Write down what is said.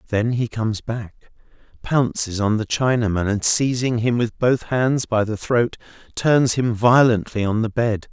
Then he comes back, pounces on the Chinaman, and seizing him with both hands by the throat, turns him violently on the bed.